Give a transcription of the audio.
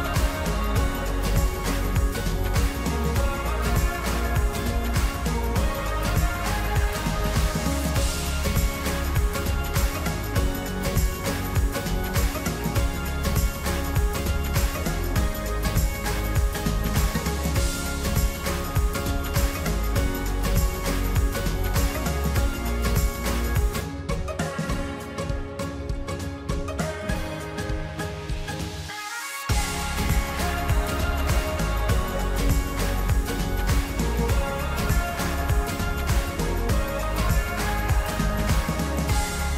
(no speech)